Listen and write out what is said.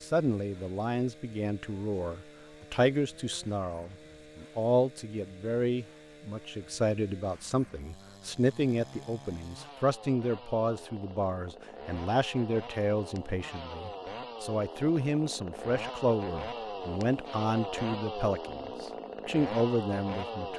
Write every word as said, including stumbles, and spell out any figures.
Suddenly the lions began to roar, the tigers to snarl, and all to get very much excited about something, sniffing at the openings, thrusting their paws through the bars, and lashing their tails impatiently. So I threw him some fresh clover and went on to the pelicans, watching over them with